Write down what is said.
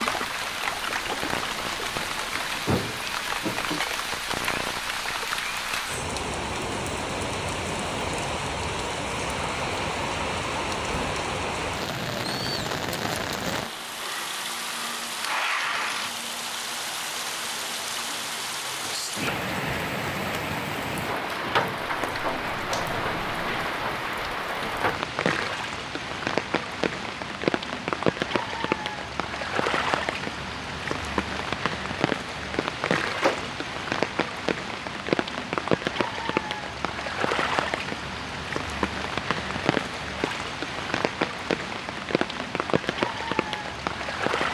(no speech)